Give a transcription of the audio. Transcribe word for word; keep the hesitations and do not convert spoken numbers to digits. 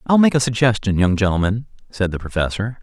"I'll make a suggestion, young gentleman," said the professor.